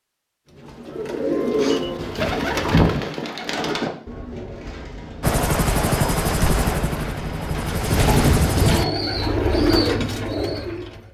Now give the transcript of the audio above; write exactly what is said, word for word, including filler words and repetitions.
(no speech)